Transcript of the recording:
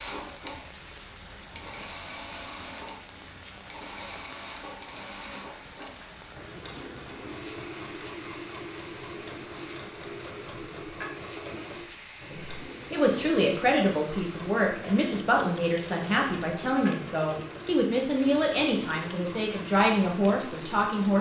It was truly a creditable piece of work, and Mrs. Butler made her son happy by telling him so. He would miss a meal at any time for the sake of driving a horse or talking horse